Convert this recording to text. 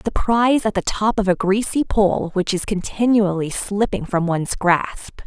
the prize at the top of a greasy pole which is continually slipping from one's grasp.